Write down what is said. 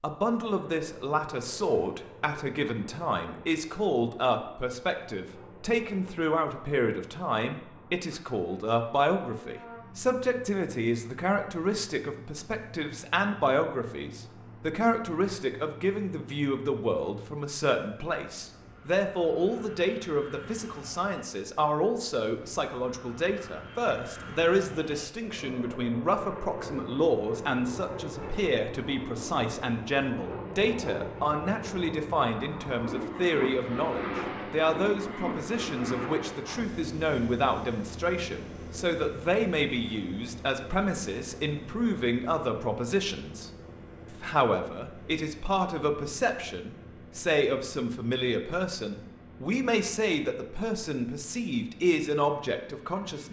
A bundle of this latter sort, at a given time, is called a perspective. Taken throughout a period of time, it is called a biography. Subjectivity is the characteristic of perspectives and biographies, the characteristic of giving the view of the world from a certain place. Therefore, all the data of the physical sciences are also psychological data. First, there is the distinction between rough approximate laws and such as appear to be precise and general. Data are naturally defined in terms of theory of knowledge. They are those propositions of which the truth is known without demonstration, so that they may be used as premises in proving other propositions. However, it is part of a perception, say of some familiar person, we may say that the person perceived is an object of consciousness.